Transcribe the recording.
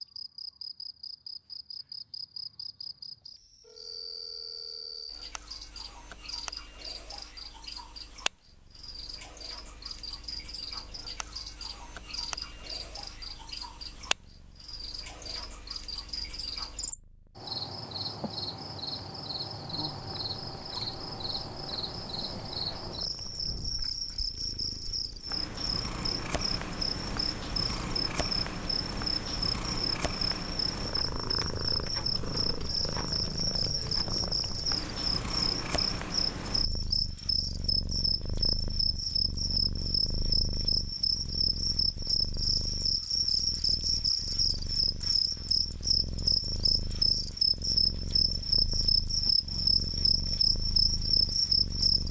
(no speech)